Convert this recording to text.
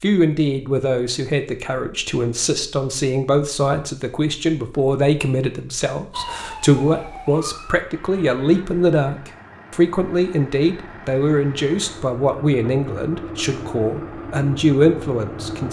Few indeed were those who had the courage to insist on seeing both sides of the question before they committed themselves to what was practically a leap in the dark. Frequently, indeed, they were induced by what we in England should call undue influence,